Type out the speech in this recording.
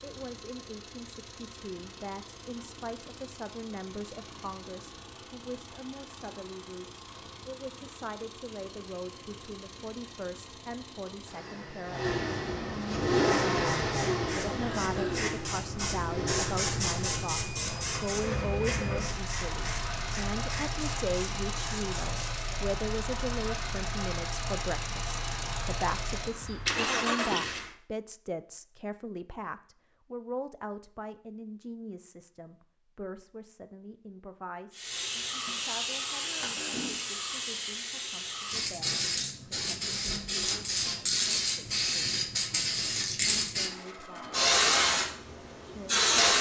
It was in 1862 that, in spite of the Southern members of Congress who wished a more southerly route, it was decided to lay the road between the 41st and 42nd parallels on the Nevada through the Carson Valley about 9 o'clock, going always northeasterly, and at midday reach Reno, where there was a delay of 20 minutes for breakfast. The backs of the seats were thrown back, bedsteads carefully packed were rolled out by an ingenious system, berths were suddenly improvised, and each traveler had chosen his disposition for comfortable bed, protected interior time by thick curtains, and homely flowers.